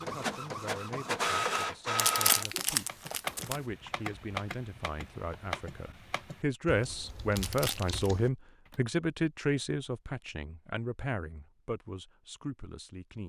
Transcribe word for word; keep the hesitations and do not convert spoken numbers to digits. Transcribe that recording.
customs are enabled to the same person of Pete, by which he has been identified throughout Africa. His dress, when first I saw him, exhibited traces of patching and repairing, but was scrupulously clean.